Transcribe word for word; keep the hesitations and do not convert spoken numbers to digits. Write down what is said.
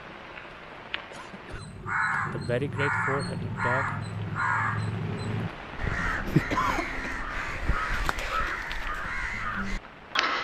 The very great four-headed dog.